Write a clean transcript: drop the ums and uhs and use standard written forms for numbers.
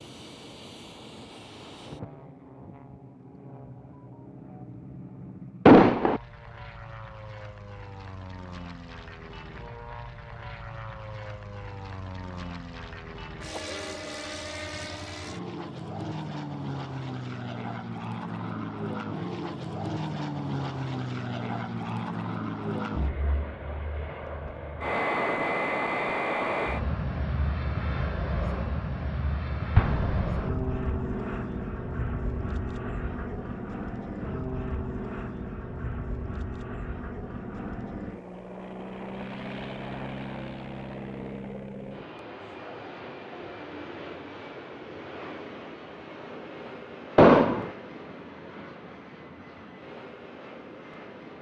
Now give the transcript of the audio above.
(no speech)